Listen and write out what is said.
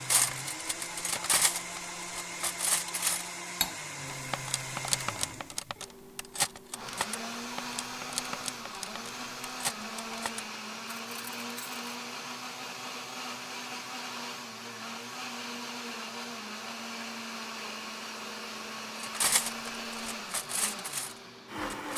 (no speech)